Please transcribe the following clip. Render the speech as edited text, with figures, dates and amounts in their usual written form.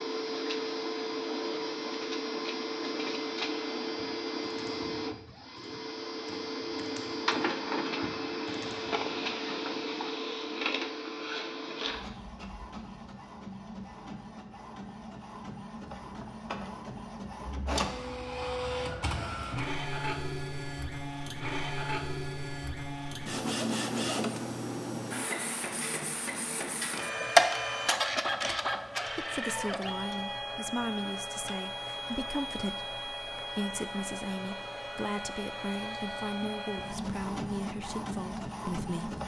For the silver lining, as Mamma used to say, and be comforted, answered Mrs. Amy, glad to be at home and find no wolves prowling near her sheepfold with me.